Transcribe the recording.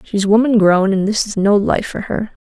She's woman grown and this is no life for her.